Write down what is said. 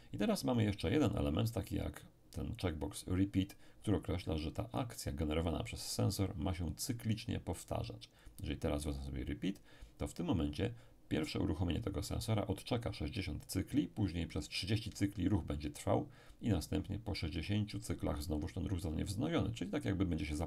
I teraz mamy jeszcze jeden element, taki jak ten checkbox repeat, który określa, że ta akcja generowana przez sensor ma się cyklicznie powtarzać. Jeżeli teraz wezmę sobie repeat, to w tym momencie pierwsze uruchomienie tego sensora odczeka 60 cykli, później przez 30 cykli ruch będzie trwał i następnie po 60 cyklach znowuż ten ruch zostanie wznowiony, czyli tak jakby będzie się